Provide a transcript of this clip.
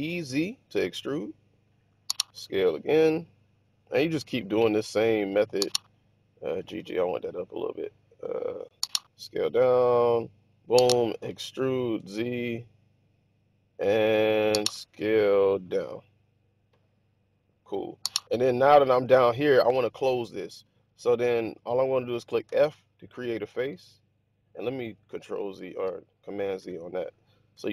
easy to extrude. Scale again. And you just keep doing this same method. GG, I want that up a little bit. Scale down. Boom. Extrude Z. And scale down. Cool. And then now that I'm down here, I want to close this. So then all I'm going to do is click F to create a face. And let me Control Z or Command Z on that.